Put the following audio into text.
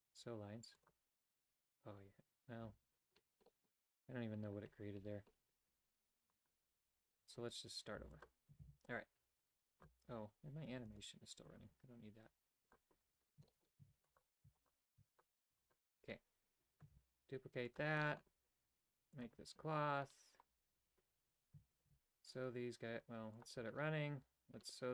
So lines. Oh yeah, well, I don't even know what it created there. So let's just start over. All right. Oh, and my animation is still running. I don't need that. Okay. Duplicate that. Make this cloth. So these guys, well, let's set it running. Let's sew